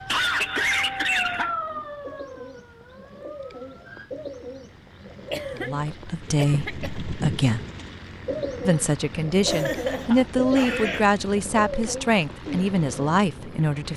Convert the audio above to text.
Light of day again. In such a condition, and that the leaf would gradually sap his strength and even his life in order to